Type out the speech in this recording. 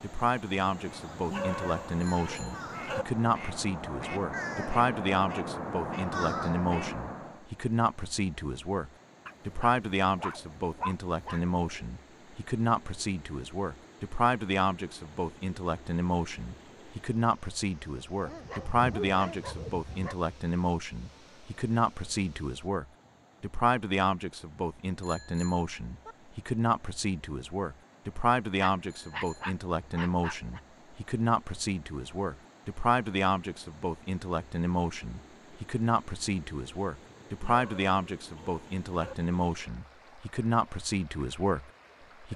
Deprived of the objects of both intellect and emotion, he could not proceed to his work. Deprived of the objects of both intellect and emotion, he could not proceed to his work. Deprived of the objects of both intellect and emotion, he could not proceed to his work. Deprived of the objects of both intellect and emotion, he could not proceed to his work. Deprived of the objects of both intellect and emotion, he could not proceed to his work. Deprived of the objects of both intellect and emotion, he could not proceed to his work. Deprived of the objects of both intellect and emotion, he could not proceed to his work. Deprived of the objects of both intellect and emotion, he could not proceed to his work. Deprived of the objects of both intellect and emotion, he could not proceed to his work. He